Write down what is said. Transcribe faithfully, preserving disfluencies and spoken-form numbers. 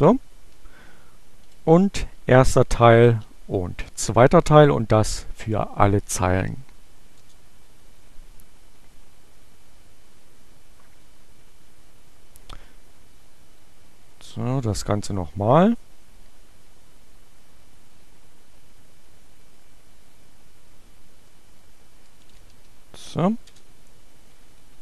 So. Und erster Teil und zweiter Teil und das für alle Zeilen. So, das Ganze nochmal. So.